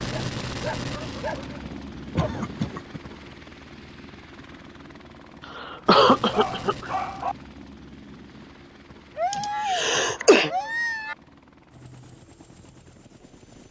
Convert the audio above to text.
(no speech)